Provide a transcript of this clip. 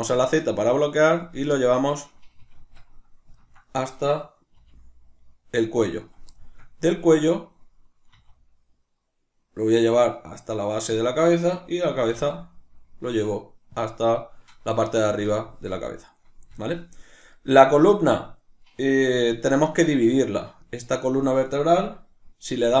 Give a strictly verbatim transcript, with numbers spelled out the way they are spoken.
a la Z para bloquear y lo llevamos hasta el cuello. Del cuello lo voy a llevar hasta la base de la cabeza y de la cabeza lo llevo hasta la parte de arriba de la cabeza, ¿vale? La columna eh, tenemos que dividirla. Esta columna vertebral, si le damos